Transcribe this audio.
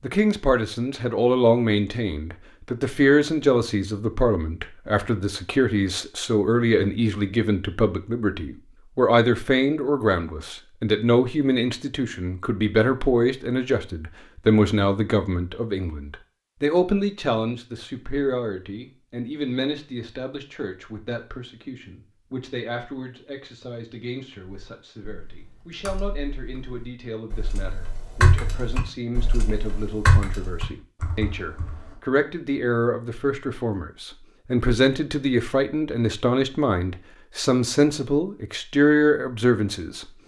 The king's partisans had all along maintained that the fears and jealousies of the Parliament, after the securities so early and easily given to public liberty, were either feigned or groundless, and that no human institution could be better poised and adjusted than was now the government of England. They openly challenged the superiority and even menaced the established church with that persecution, which they afterwards exercised against her with such severity. We shall not enter into a detail of this matter, which at present seems to admit of little controversy. Nature corrected the error of the first reformers, and presented to the affrighted and astonished mind some sensible exterior observances,